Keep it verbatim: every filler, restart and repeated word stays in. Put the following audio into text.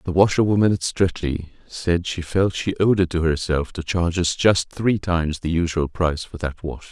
The washerwoman at Streatley said she felt she owed it to herself to charge us just three times the usual price for that wash.